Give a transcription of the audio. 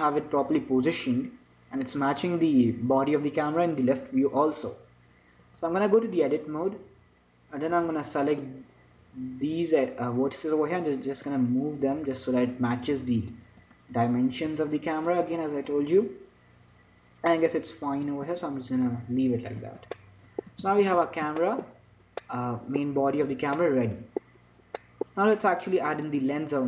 have it properly positioned, and it's matching the body of the camera in the left view also. So I'm going to go to the edit mode, and then I'm going to select these vertices over here, and just going to move them just so that it matches the dimensions of the camera again, as I told you. And I guess it's fine over here, so I'm just going to leave it like that. So now we have our camera, main body of the camera ready. Now let's actually add in the lens